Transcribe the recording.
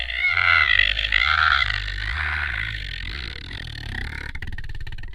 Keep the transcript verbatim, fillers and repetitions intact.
(no speech)